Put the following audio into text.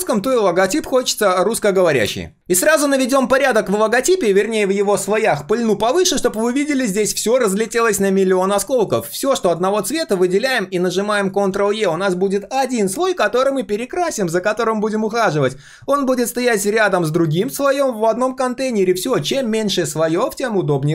то и логотип хочется русскоговорящий. И сразу наведем порядок в логотипе, вернее в его слоях, пыльну повыше, чтобы вы видели, здесь все разлетелось на миллион осколков. Все, что одного цвета, выделяем и нажимаем Ctrl-E. У нас будет один слой, который мы перекрасим, за которым будем ухаживать. Он будет стоять рядом с другим слоем в одном контейнере. Все, чем меньше слоев, тем удобнее